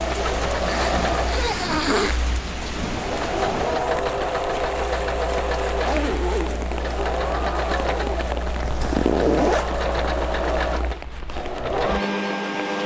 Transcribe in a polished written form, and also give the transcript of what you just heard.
(no speech)